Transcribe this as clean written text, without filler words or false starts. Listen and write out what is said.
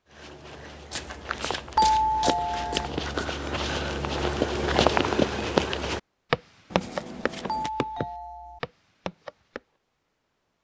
(no speech)